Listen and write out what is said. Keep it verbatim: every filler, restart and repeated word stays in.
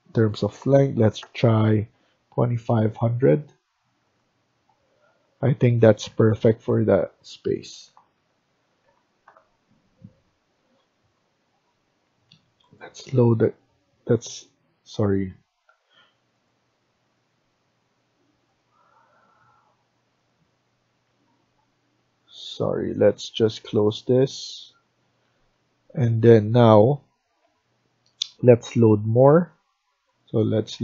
In terms of length, let's try twenty-five hundred. I think that's perfect for that space. Let's load it. That's, sorry. Sorry, let's just close this. And then now, let's load more. So let's